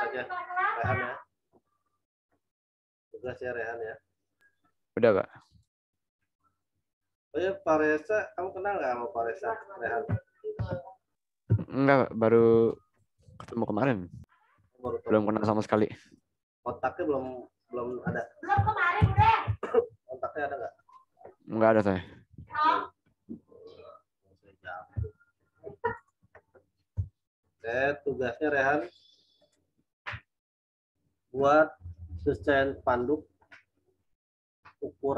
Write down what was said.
aja Rehan ya. Tugas ya Rehan ya. Udah Pak. Oh ya Pak Reza, kamu kenal nggak sama Pak Reza Rehan? Enggak, baru ketemu kemarin. Belum kenal sama sekali. Kontaknya belum ada. Belum kemarin udah. Kontaknya ada nggak? Enggak ada saya. Oke, tugasnya Rehan buat desain spanduk ukuran